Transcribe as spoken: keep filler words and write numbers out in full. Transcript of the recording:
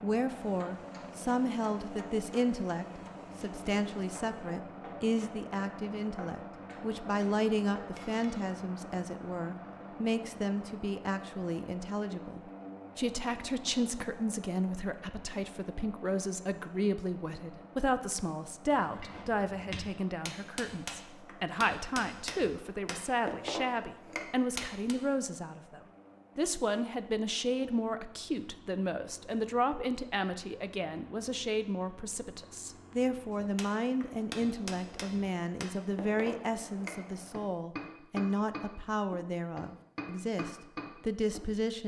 Wherefore, some held that this intellect, substantially separate, is the active intellect, which by lighting up the phantasms, as it were, makes them to be actually intelligible. She attacked her chintz curtains again with her appetite for the pink roses agreeably whetted. Without the smallest doubt, Diva had taken down her curtains. And high time, too, for they were sadly shabby, and was cutting the roses out of them. This one had been a shade more acute than most, and the drop into amity again was a shade more precipitous. Therefore, the mind and intellect of man is of the very essence of the soul, and not a power thereof. Exist. The disposition